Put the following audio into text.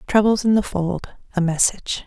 Troubles in the Fold, a message.